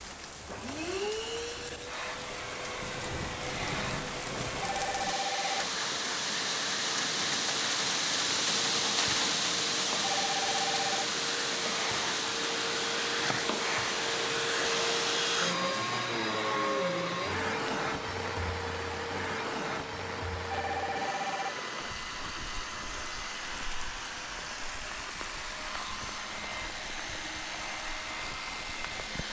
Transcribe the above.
(no speech)